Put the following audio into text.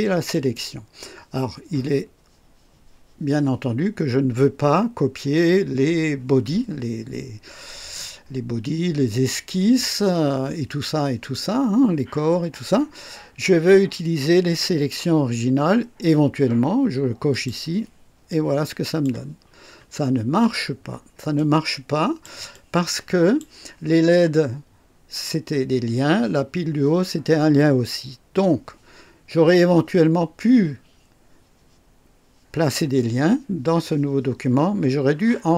la sélection. Alors, il est bien entendu que je ne veux pas copier les bodies, les bodies, les esquisses et tout ça, hein, les corps et tout ça. Je veux utiliser les sélections originales, éventuellement, je le coche ici, et voilà ce que ça me donne. Ça ne marche pas. Ça ne marche pas parce que les LED, c'était des liens, la pile du haut, c'était un lien aussi. Donc, j'aurais éventuellement pu placer des liens dans ce nouveau document, mais j'aurais dû en